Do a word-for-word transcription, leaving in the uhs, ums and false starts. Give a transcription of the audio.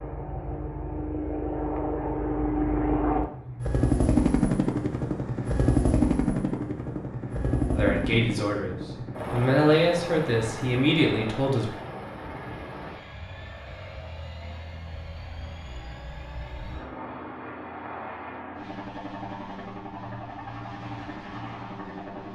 There gave his orders. When Menelaus heard this, he immediately told his